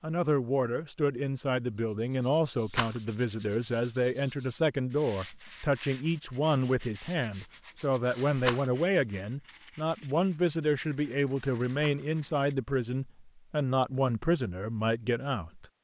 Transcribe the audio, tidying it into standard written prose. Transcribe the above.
Another warder stood inside the building and also counted the visitors as they entered a second door, touching each one with his hand, so that when they went away again not one visitor should be able to remain inside the prison and not one prisoner might get out.